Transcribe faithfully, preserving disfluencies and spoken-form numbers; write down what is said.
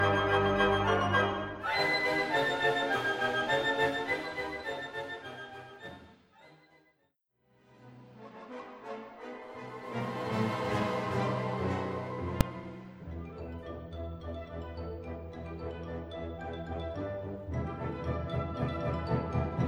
(no speech)